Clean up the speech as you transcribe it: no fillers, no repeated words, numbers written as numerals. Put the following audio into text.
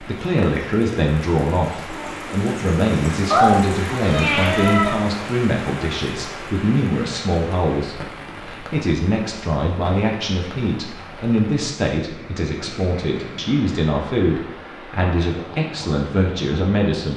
The clear liquor is then drawn off, and what remains is formed into blends by being passed through metal dishes with numerous small holes. It is next dried by the action of heat, and in this state it is exported, used in our food, and is of excellent virtue as a medicine.